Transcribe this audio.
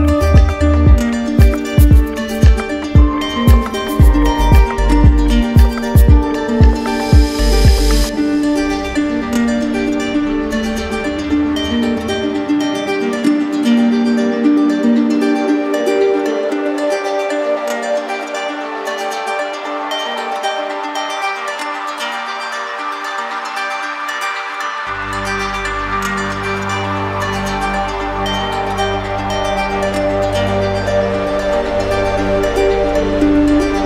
(no speech)